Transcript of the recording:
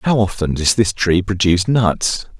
How often does this tree produce nuts?